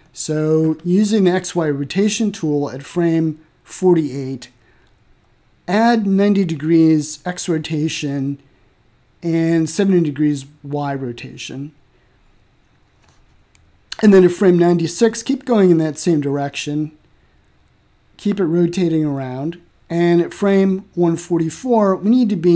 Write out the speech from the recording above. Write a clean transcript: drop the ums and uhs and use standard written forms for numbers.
So using the XY rotation tool at frame 48, add 90 degrees X rotation and 70 degrees Y rotation. And then at frame 96, keep going in that same direction. Keep it rotating around. And at frame 144, we need to be